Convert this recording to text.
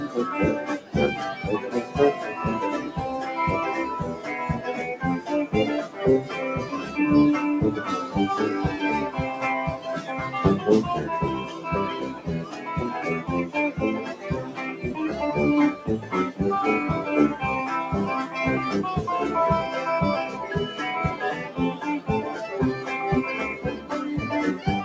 (no speech)